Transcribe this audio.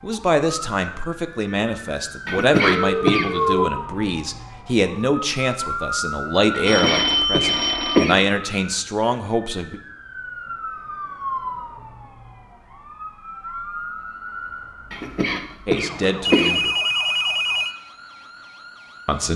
It was by this time perfectly manifest that whatever he might be able to do in a breeze, he had no chance with us in a light air like the present, and I entertained strong hopes of... He's dead to me.